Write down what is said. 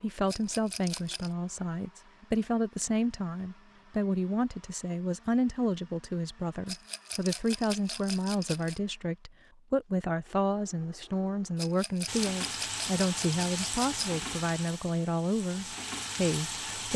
He felt himself vanquished on all sides, but he felt at the same time that what he wanted to say was unintelligible to his brother. For the 3,000 square miles of our district, what with our thaws and the storms and the work in the field, I don't see how it is possible to provide medical aid all over. Hey,